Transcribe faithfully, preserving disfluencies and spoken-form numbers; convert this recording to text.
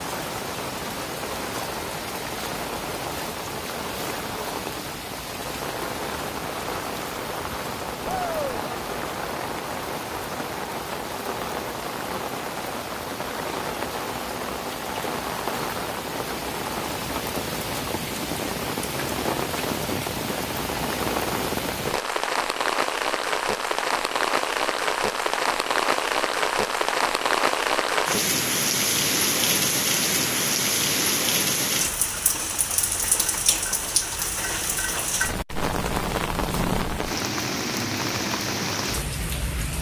(no speech)